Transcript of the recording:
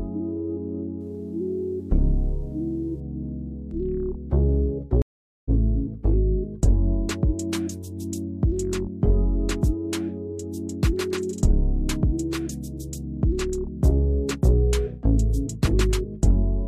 (no speech)